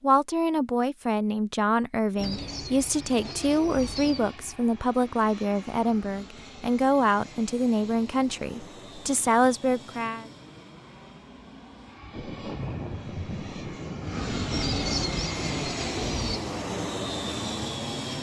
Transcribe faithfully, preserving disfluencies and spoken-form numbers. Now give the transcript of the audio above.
Walter and a boyfriend named John Irving used to take two or three books from the Public Library of Edinburgh and go out into the neighboring country, to Salisbury Crag.